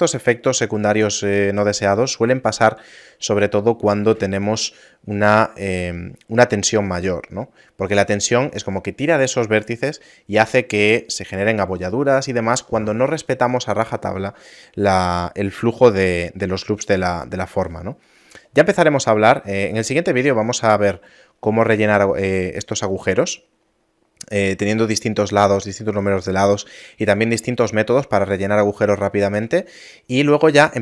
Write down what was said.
Estos efectos secundarios no deseados suelen pasar sobre todo cuando tenemos una tensión mayor, ¿no? Porque la tensión es como que tira de esos vértices y hace que se generen abolladuras y demás cuando no respetamos a rajatabla el flujo de los loops de la forma, ¿no? Ya empezaremos a hablar, en el siguiente vídeo vamos a ver cómo rellenar estos agujeros, teniendo distintos lados, distintos números de lados y también distintos métodos para rellenar agujeros rápidamente, y luego ya